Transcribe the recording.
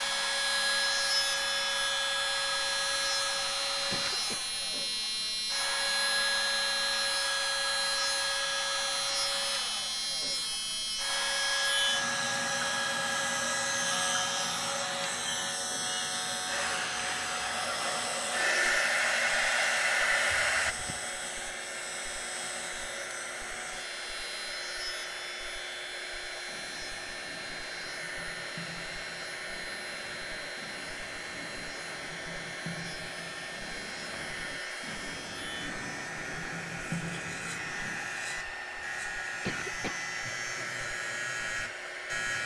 (no speech)